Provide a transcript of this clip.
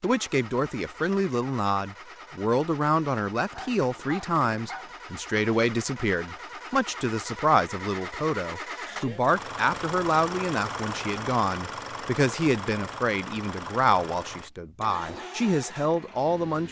The witch gave Dorothy a friendly little nod, whirled around on her left heel 3 times, and straightway disappeared, much to the surprise of little Toto, who barked after her loudly enough when she had gone, because he had been afraid even to growl while she stood by. She has held all the